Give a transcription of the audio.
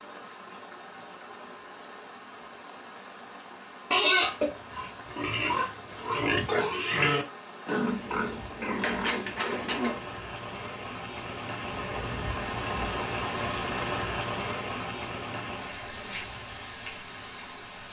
(no speech)